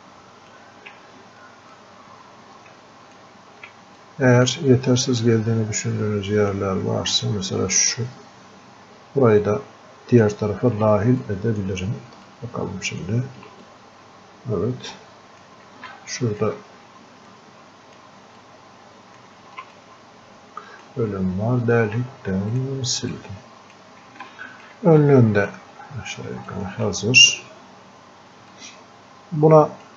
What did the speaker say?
Eğer yetersiz geldiğini düşündüğünüz yerler varsa mesela şu, burayı da diğer tarafa dahil edebilirim. Bakalım şimdi. Evet. Şurada bölüm var. Delete sildim. Önlüğünde aşağı yukarı hazır. Buna